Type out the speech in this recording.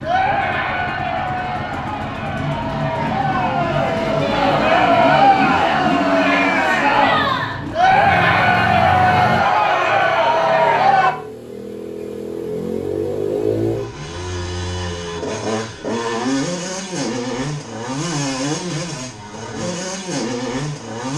(no speech)